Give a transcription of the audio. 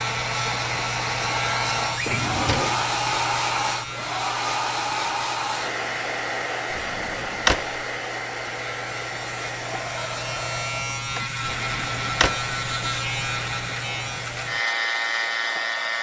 (no speech)